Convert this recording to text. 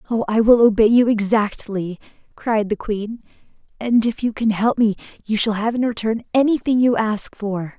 "Oh, I will obey you exactly," cried the queen. "And if you can help me, you shall have in return anything you ask for."